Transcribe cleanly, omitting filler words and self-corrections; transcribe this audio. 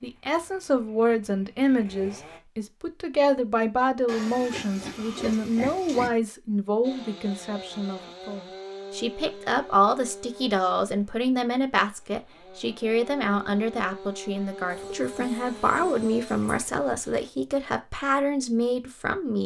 The essence of words and images is put together by bodily motions which in no wise involve the conception of a thought. She picked up all the sticky dolls and putting them in a basket, she carried them out under the apple tree in the garden. My teacher friend had borrowed me from Marcella so that he could have patterns made from me.